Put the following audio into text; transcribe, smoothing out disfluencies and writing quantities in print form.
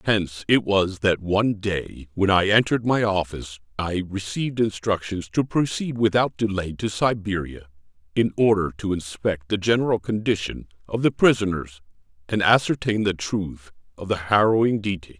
Hence it was that one day, when I entered my office, I received instructions to proceed without delay to Siberia in order to inspect the general condition of the prisoners and ascertain the truth of the harrowing details.